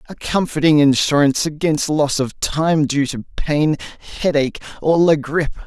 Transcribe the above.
A comforting insurance against loss of time due to pain, headache, or la grippe.